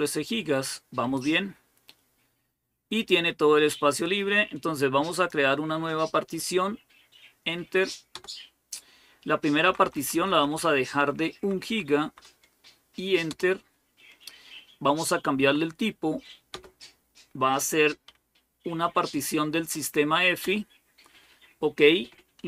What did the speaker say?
13 gigas, vamos bien. Y tiene todo el espacio libre, entonces vamos a crear una nueva partición, enter. La primera partición la vamos a dejar de 1 giga y enter. Vamos a cambiarle el tipo, va a ser una partición del sistema EFI, ok.